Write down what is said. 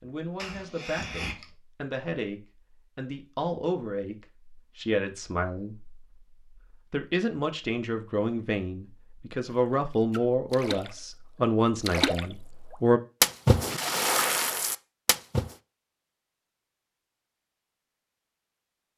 And when one has the backache, and the headache, and the all-over ache, she added, smiling, there isn't much danger of growing vain because of a ruffle more or less on one's nightgown, or